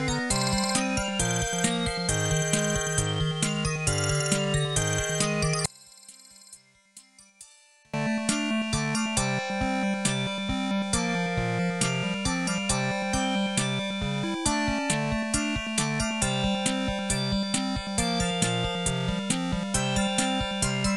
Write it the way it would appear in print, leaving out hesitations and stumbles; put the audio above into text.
(no speech)